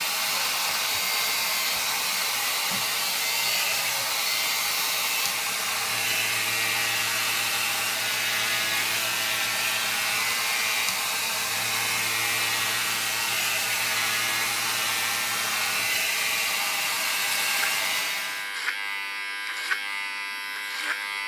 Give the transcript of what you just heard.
(no speech)